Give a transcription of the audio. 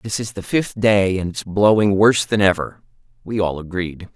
This is the 5th day, and it's blowing worse than ever. We all agreed.